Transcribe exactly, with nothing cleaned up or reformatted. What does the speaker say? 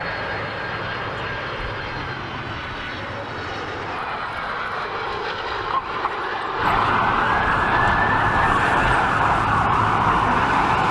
(no speech)